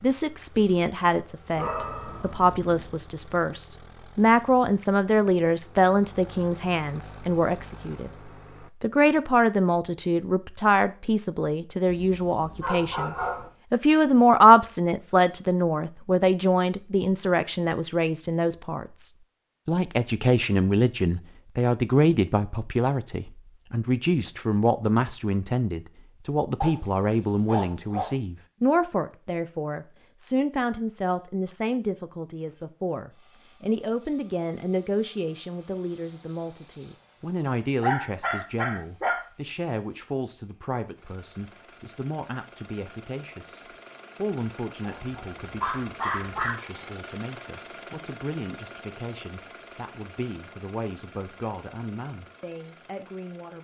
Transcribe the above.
This expedient had its effect. The populace was dispersed. Mackerel and some of their leaders fell into the king's hands and were executed. The greater part of the multitude retired peaceably to their usual occupations. A few of the more obstinate fled to the north, where they joined the insurrection that was raised in those parts. Like education and religion, they are degraded by popularity, and reduced from what the master intended to what the people are able and willing to receive. Norfolk, therefore, soon found himself in the same difficulty as before, and he opened again a negotiation with the leaders of the multitude. When an ideal interest is general, the share which falls to the private person is the more apt to be efficacious. All unfortunate people could be proved to be unconscious automata. What a brilliant justification that would be for the ways of both God and man. Days at Greenwater